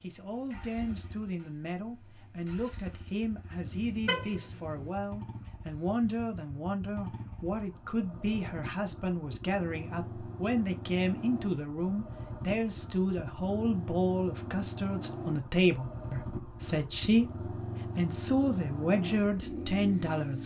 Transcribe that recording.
His old dame stood in the meadow and looked at him as he did this for a while, and wondered what it could be her husband was gathering up. When they came into the room, there stood a whole bowl of custards on the table, said she, and so they wagered $10.